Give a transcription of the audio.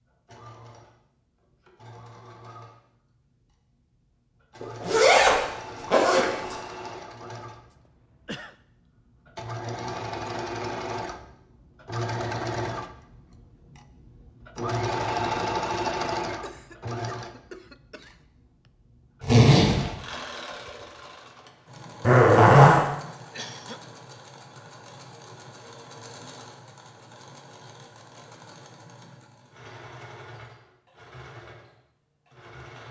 (no speech)